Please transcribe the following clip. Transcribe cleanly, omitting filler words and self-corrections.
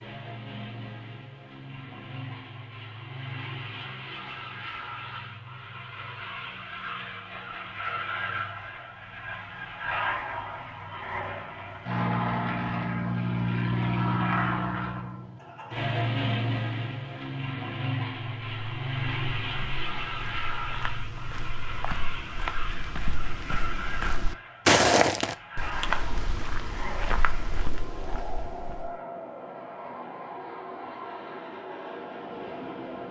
(no speech)